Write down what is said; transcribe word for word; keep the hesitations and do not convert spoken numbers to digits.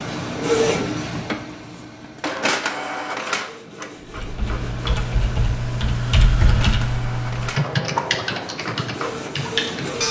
(no speech)